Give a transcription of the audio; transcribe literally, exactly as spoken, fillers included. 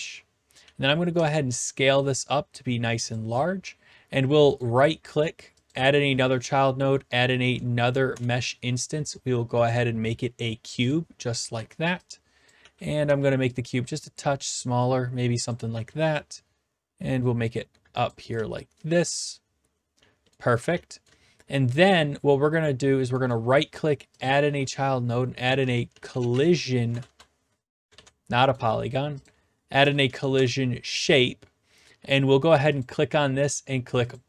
image. And then I'm going to go ahead and scale this up to be nice and large, and we'll right click, add in another child node, add in another mesh instance. We will go ahead and make it a cube just like that. And I'm going to make the cube just a touch smaller, maybe something like that. And we'll make it up here like this. Perfect. And then what we're going to do is we're going to right click, add in a child node, and add in a collision, not a polygon, add in a collision shape. And we'll go ahead and click on this and click